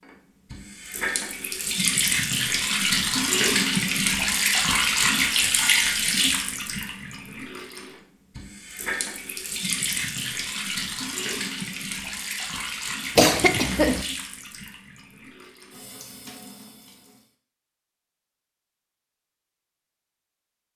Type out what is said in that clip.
(no speech)